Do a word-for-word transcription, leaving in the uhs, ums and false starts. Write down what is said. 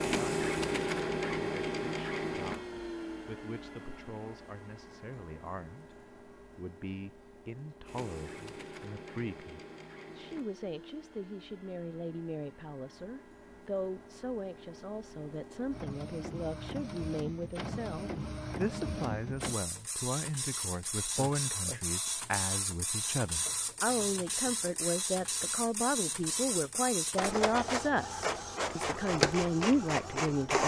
with which the patrols are necessarily armed, would be intolerable in a free country. She was anxious that he should marry Lady Mary Palliser, though so anxious also that something of his love should remain with herself. This applies as well to our intercourse with foreign countries as with each other. Our only comfort was that the Carbottle people were quite as badly off as us. It's the kind of man you like to bring into